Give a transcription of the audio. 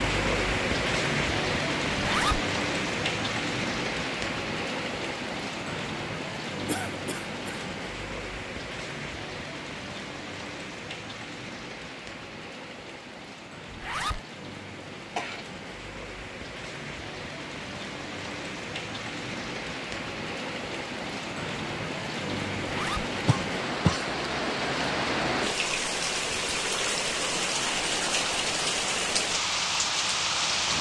(no speech)